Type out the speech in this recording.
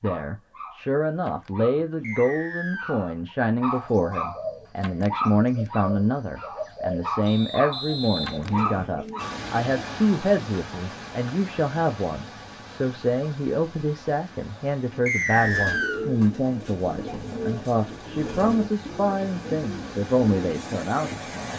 There, sure enough, lay the golden coin shining before him, and the next morning he found another, and the same every morning when he got up. "I have 2 heads with me, and you shall have one." So saying, he opened his sack and handed her the bad one, whom thanked the wise woman, and thought, "She promises fine things, if only they turn out as well."